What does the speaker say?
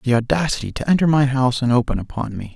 the audacity to enter my house and open upon me.